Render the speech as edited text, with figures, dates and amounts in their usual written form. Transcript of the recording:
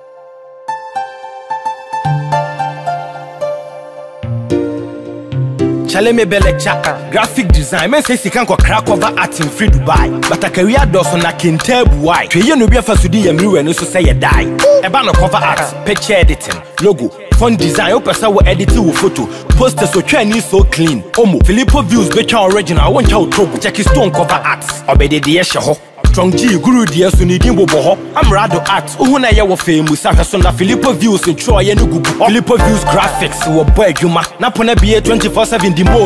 Chale me bele chaka graphic design men say sikan ko crack over art in free Dubai but a career does na kintabu why twe ye no bia fa sudi ya mriwe no so say ye die e ba no cover art picture editing logo font design opesa wo edit wo photo poster so twa ni so clean omo Filippo views be cha original won cha trouble check stone cover art obede de ye hye ho Strong G guru dia so ni din bobo ho amrado art uhu na ye wo famous ahweso na Filippo views ntro ye no gugu Filippo views graphics wo boy adwuma na pona bia 24/7 di